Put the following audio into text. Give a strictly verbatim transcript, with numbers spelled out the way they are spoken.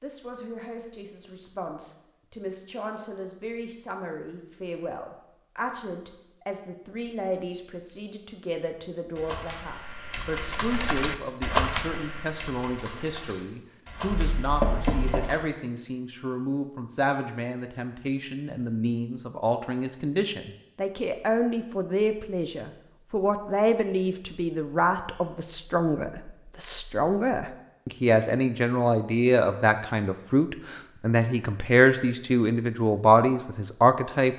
This was her hostess's response to Miss Chancellor's very summary farewell, uttered as the three ladies proceeded together to the door of the house. Exclusive of the uncertain testimonies of history, who does not perceive that everything seems to remove from savage man the temptation and the means of altering his condition? They care only for their pleasure, for what they believe to be the right of the stronger. The stronger? He has any general idea of that kind of fruit, and that he compares these two individual bodies with his archetype